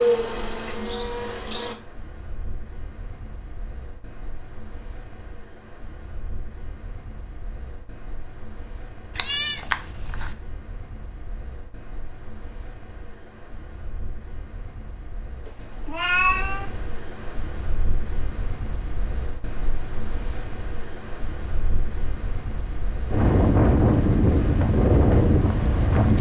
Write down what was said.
(no speech)